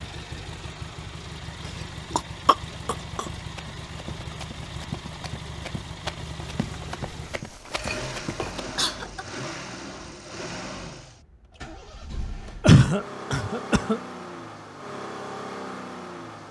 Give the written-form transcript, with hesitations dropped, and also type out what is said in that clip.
(no speech)